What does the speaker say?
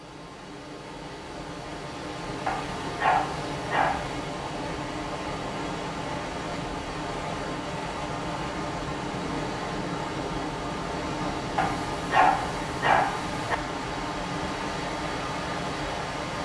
(no speech)